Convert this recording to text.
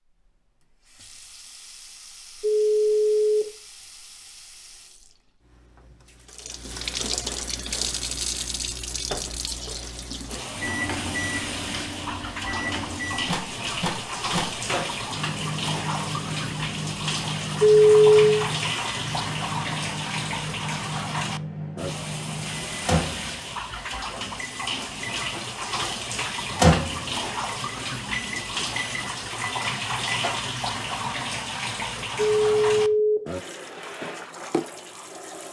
(no speech)